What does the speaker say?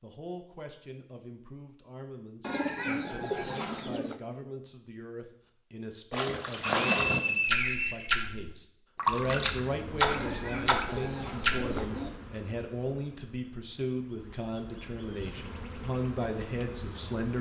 The whole question of improved armaments has been approached by the governments of the earth in a spirit of nervous and unreflecting haste, whereas the right way was lying plainly before them and had only to be pursued with calm determination. Hung by the heads of slender